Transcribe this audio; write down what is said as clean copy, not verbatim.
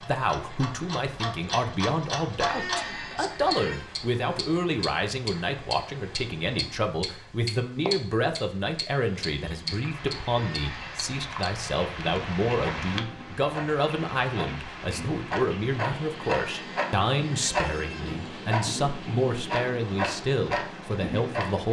Thou, who to my thinking art beyond all doubt, a dullard, without early rising or night watching or taking any trouble, with the mere breath of knight errantry that is breathed upon thee, seest thyself without more ado governor of an island, as though it were a mere matter of course. Dine sparingly, and sup more sparingly still, for the health of the whole